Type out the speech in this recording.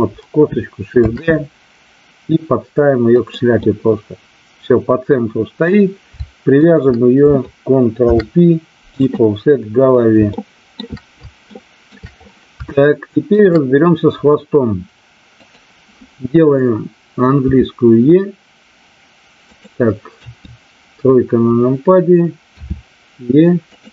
вот косточку Shift-D и подставим ее к шляпе просто. Все, по центру стоит. Привяжем ее Ctrl-P и Offset к голове. Так, теперь разберемся с хвостом. Делаем английскую Е. Так, тройка на нампаде. Е.